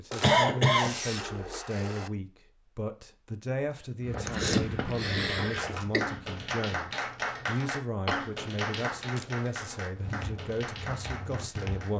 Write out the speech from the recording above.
had every intention of staying a week, but the day after the attack made upon him by Mrs. Montagu-Jones, news arrived which made it absolutely necessary that he should go to Castle Gosley at once.